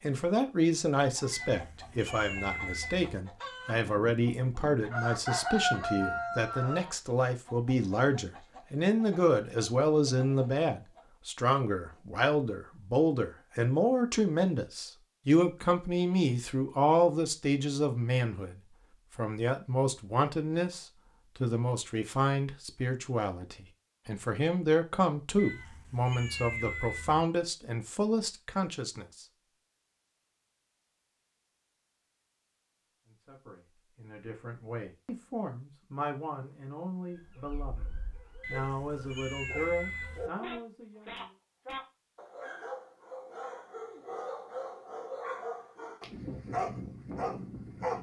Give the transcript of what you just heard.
And for that reason I suspect, if I am not mistaken, I have already imparted my suspicion to you that the next life will be larger, and in the good as well as in the bad, stronger, wilder, bolder, and more tremendous. You accompany me through all the stages of manhood, from the utmost wantonness to the most refined spirituality. And for him there come, too, moments of the profoundest and fullest consciousness, and separate in a different way. He forms my one and only beloved, now as a little girl, now as a young girl.